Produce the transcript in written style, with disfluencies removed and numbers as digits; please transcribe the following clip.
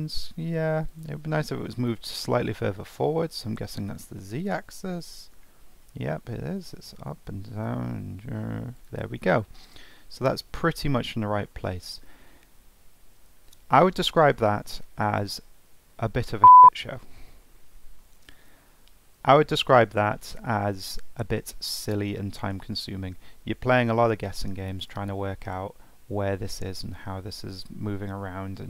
Yeah, it would be nice if it was moved slightly further forward, so I'm guessing that's the z-axis. Yep, it is. It's up and down. There we go. So that's pretty much in the right place. I would describe that as a bit of a shit show. I would describe that as a bit silly and time consuming. You're playing a lot of guessing games trying to work out where this is and how this is moving around